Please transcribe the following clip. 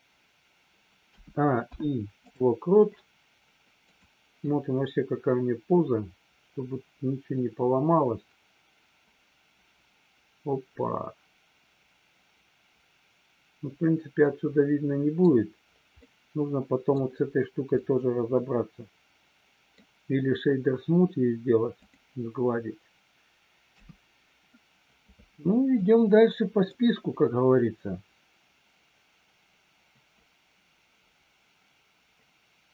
И блокрот. Смотрим вообще, какая у нее поза, чтобы ничего не поломалось. Опа. Ну, в принципе, отсюда видно не будет. Нужно потом вот с этой штукой тоже разобраться. Или шейдер смут ей сделать, сгладить. Ну, идем дальше по списку, как говорится.